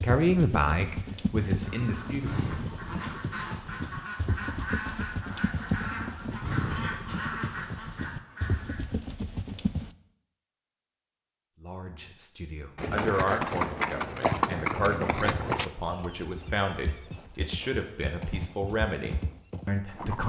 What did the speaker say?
Carrying the bag with his indisputable large studio under our form of government and the cardinal principles upon which it was founded, it should have been a peaceful remedy. To